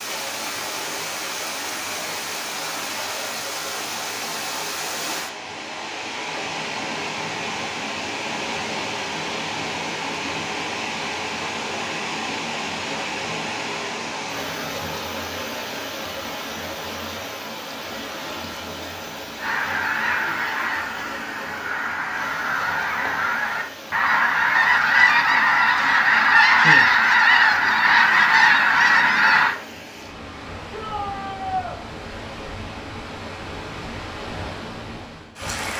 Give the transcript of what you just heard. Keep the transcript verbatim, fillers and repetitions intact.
(no speech)